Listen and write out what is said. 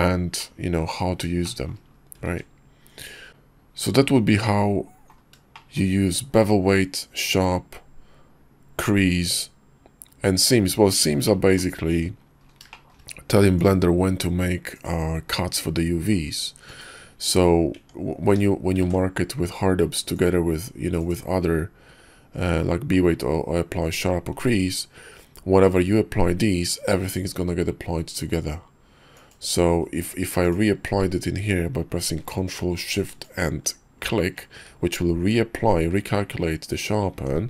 and, you know, how to use them, right? So that would be how you use bevel weight, sharp, crease, and seams. Well, seams are basically telling Blender when to make cuts for the UVs. So when you mark it with hardubs together with, you know, with other like B-weight or apply sharp or crease, whenever you apply these, everything is gonna get applied together. So if I reapplied it in here by pressing Ctrl, Shift, and click, which will reapply, recalculate the sharpen,